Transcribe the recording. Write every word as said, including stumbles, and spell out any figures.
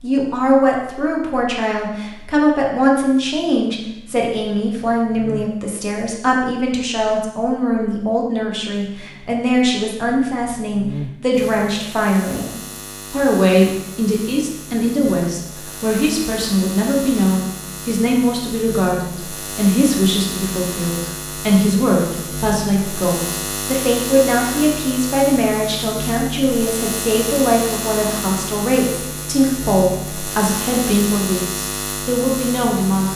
"You are wet through, poor child. Come up at once and change," said Amy, flying nimbly up the stairs, up even to Charlotte's own room, the old nursery, and there she was unfastening the drenched finery. Far away, in the east and in the west, where his person would never be known, his name was to be regarded, and his wishes to be fulfilled, and his word passed like gold. The fate would not be appeased by the marriage till Count Julius had saved the life of one of the hostile race. Think of Paul, as it had been for weeks. There would be no demand